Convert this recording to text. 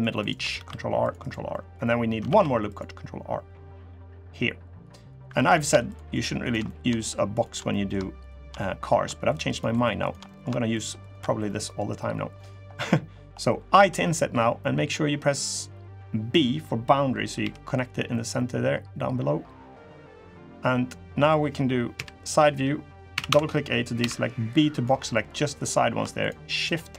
middle of each, Control R, and then we need one more loop cut, Control R, here. And I've said you shouldn't really use a box when you do cars, but I've changed my mind now. I'm gonna use probably this all the time now. So I to inset now, and make sure you press B for boundary, so you connect it in the center there, down below. And now we can do side view, double click A to deselect, B to box select just the side ones there, Shift